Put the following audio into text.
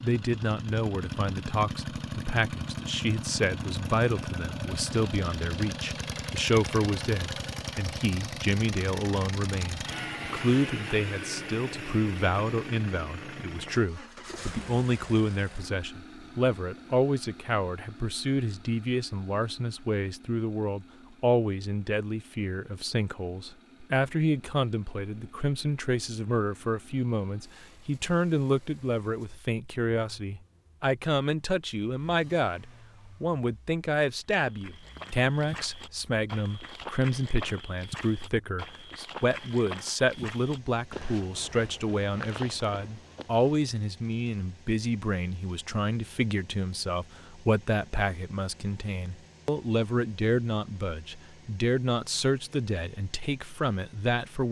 They did not know where to find the toxin. The package that she had said was vital to them was still beyond their reach. The chauffeur was dead, and he, Jimmy Dale, alone remained. A clue that they had still to prove valid or invalid, it was true, but the only clue in their possession. Leverett, always a coward, had pursued his devious and larcenous ways through the world, always in deadly fear of sinkholes. After he had contemplated the crimson traces of murder for a few moments, he turned and looked at Leverett with faint curiosity. "I come and touch you, and my God, one would think I have stabbed you." Tamaracks, sphagnum, crimson pitcher plants grew thicker. Wet wood set with little black pools stretched away on every side. Always in his mean and busy brain he was trying to figure to himself what that packet must contain. Leverett dared not budge, dared not search the dead and take from it that for